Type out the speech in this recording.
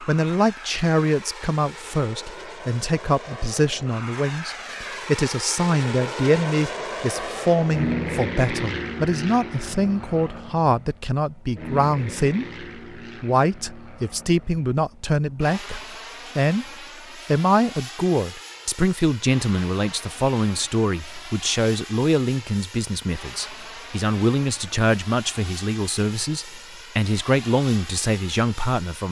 When the light chariots come out first and take up a position on the wings, it is a sign that the enemy is forming for battle. But it's not a thing called heart that cannot be ground thin, white, if steeping will not turn it black, and am I a gourd? Springfield Gentleman relates the following story, which shows Lawyer Lincoln's business methods, his unwillingness to charge much for his legal services, and his great longing to save his young partner from